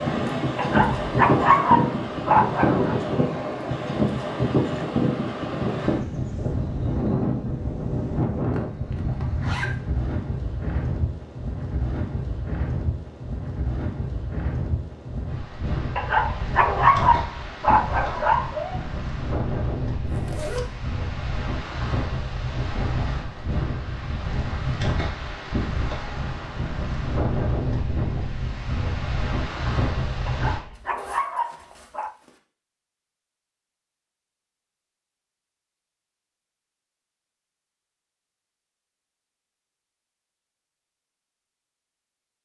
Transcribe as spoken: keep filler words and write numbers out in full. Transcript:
(no speech)